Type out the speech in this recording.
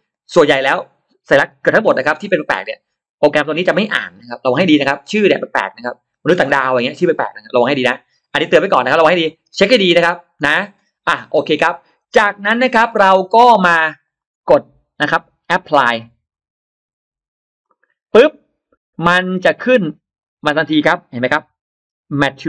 ส่วนใหญ่แล้วสัญลักษณ์เกิดทั้งหมดนะครับที่เป็นแปลกเนี่ยโปรแกรมตัวนี้จะไม่อ่านนะครับเราให้ดีนะครับชื่อเนี่ยแปลกนะครับมนุษย์ต่างดาวอย่างเงี้ยชื่อแปลกนะครับเราให้ดีนะอันนี้เตือนไว้ก่อนนะครับเราให้ดีเช็คให้ดีนะครับนะโอเคครับจากนั้นนะครับเราก็มากดนะครับ apply ปุ๊บมันจะขึ้นมาทันทีครับเห็นไหมครับ mature